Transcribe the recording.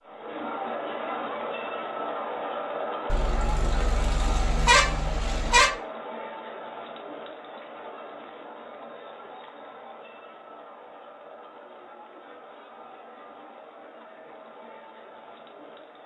(no speech)